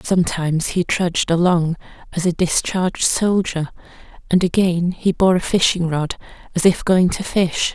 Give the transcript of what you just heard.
Sometimes he trudged along as a discharged soldier, and again he bore a fishing rod as if going to fish.